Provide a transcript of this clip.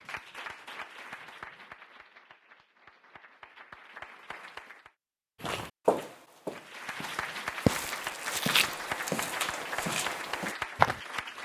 (no speech)